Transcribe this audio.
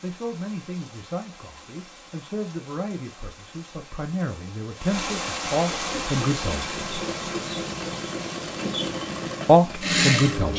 They sold many things besides coffee and served a variety of purposes, but primarily they were temples of Falk and Goodfellow. Falk and Goodfellow.